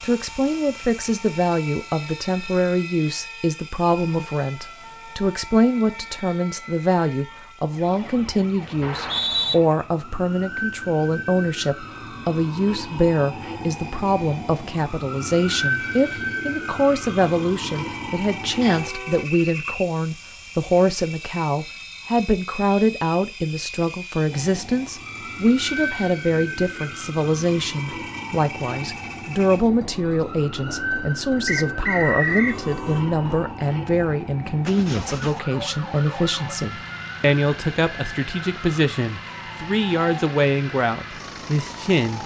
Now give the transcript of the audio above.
To explain what fixes the value of the temporary use is the problem of rent. To explain what determines the value of long-continued use or of permanent control and ownership of a use bearer is the problem of capitalization. If, in the course of evolution, it had chanced that wheat and corn, the horse and the cow, had been crowded out in the struggle for existence, we should have had a very different civilization. Likewise, durable material agents and sources of power are limited in number and vary in convenience of location and efficiency. Daniel took up a strategic position 3 yards away and growled, his chin